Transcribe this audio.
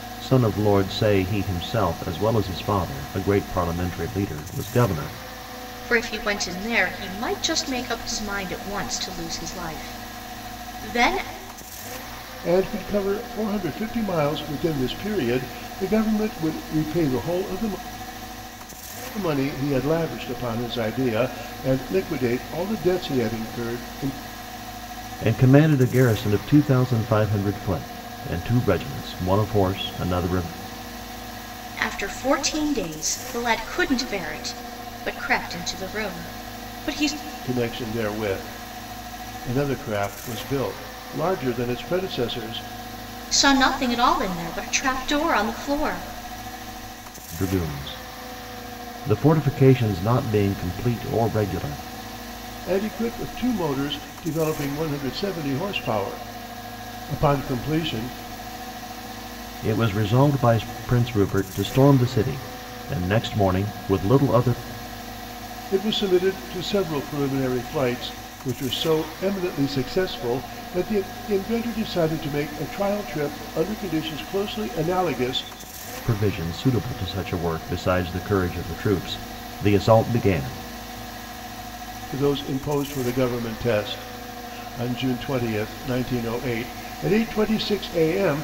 son of Lord Say, he himself, as well as his father, a great parliamentary leader, was governor. For if he went in there, he might just make up his mind at once to lose his life. Then, and he'd cover 450 miles within this period, the government would repay the whole of the money he had lavished upon his idea and liquidate all the debts he had incurred, and commanded a garrison of 2,500 foot and 2 regiments, one of horse, another of... After 14 days, the lad couldn't bear it, but crept into the room. But he's... connection therewith. Another craft was built, larger than its predecessors. Saw nothing at all in there but a trap door on the floor. Dragoons. The fortifications not being complete or regular. And equipped with 2 motors developing 170 horsepower. Upon completion, it was resolved by Prince Rupert to storm the city, and next morning, with little other... It was submitted to several preliminary flights, which were so eminently successful that the inventor decided to make a trial trip under conditions closely analogous. Provisions suitable to such a work besides the courage of the troops. The assault began. To those imposed for the government test. On June 20th, 1908, at 8:26 a.m.,